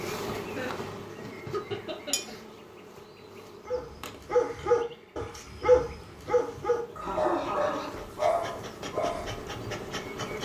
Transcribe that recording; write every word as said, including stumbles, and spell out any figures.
(no speech)